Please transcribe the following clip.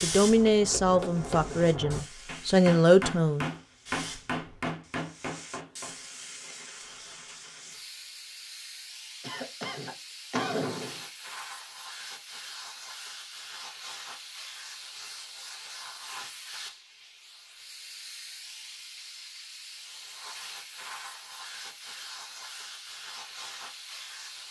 Domine salvum fac regem, sung in low tone.